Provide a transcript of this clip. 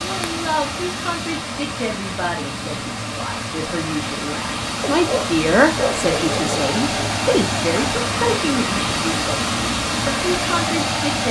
Love, please contradict everybody, said his wife, with her usual laugh. My dear, said Mrs. Lady, it is very surprising that you should do so. But please contradict